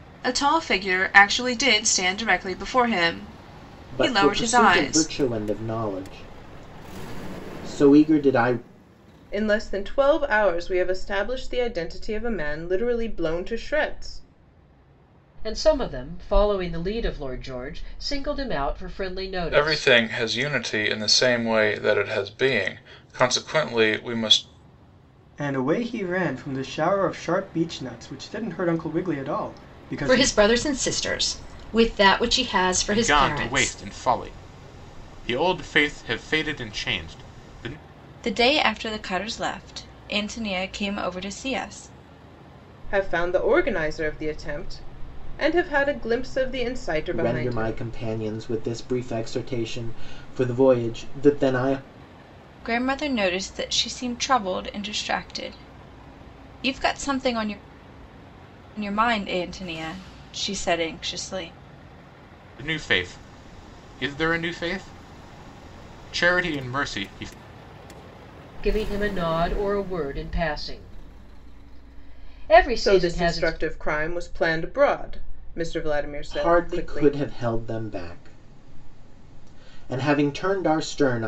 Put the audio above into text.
A tall figure actually did stand directly before him. He lowered his eyes. Of virtue and of knowledge. So eager did I... In less than 12 hours we have established the identity of a man literally blown to shreds. And some of them, following the lead of Lord George, singled him out for friendly notice. Everything has unity in the same way that it has being. Consequently, we must... And away he ran from the shower of sharp beech nuts, which didn't hurt Uncle Wiggily at all. Because for his brothers and sisters, with that which he has for his parents. Gone to waste and folly. The old faith have faded and changed. The day after the Cutters left, Ántonia came over to see us. Have found the organizer of the attempt, and have had a glimpse of the inciter behind him. Render my companions with this brief exhortation for the voyage, that then I... Grandmother noticed that she seemed troubled and distracted. You've got something on your mind, Ántonia, she said anxiously. The new faith. Is there a new faith? Charity and mercy, giving him a nod or a word in passing. Every season so this destructive crime was planned abroad, Mr. Vladimir said. Hardly quickly. Could have held them back. And having turned our stern